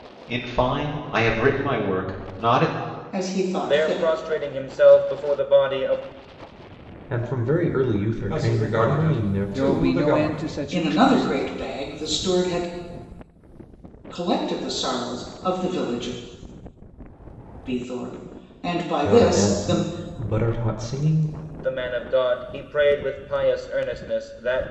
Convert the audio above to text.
In fine, I have written my work, not as he thought fit. There prostrating himself before the body of... And from very early youth are trained regarding there will be no end to such... In another great bag, the steward had collected the sorrows of the village of Beethorpe, and by this, the... But are taught singing? The man of God, he prayed with pious earnestness that